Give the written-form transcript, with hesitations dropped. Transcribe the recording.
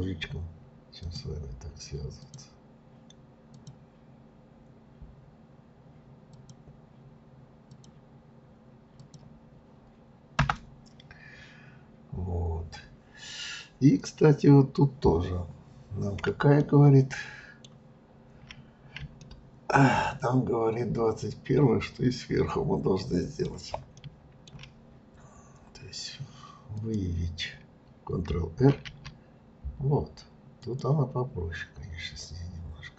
Мужичка, чем с вами так связываться? Вот. И, кстати, вот тут тоже нам какая говорит? Там говорит 21, что и сверху мы должны сделать. То есть выявить Ctrl-R. Вот. Тут она попроще, конечно, с ней немножко.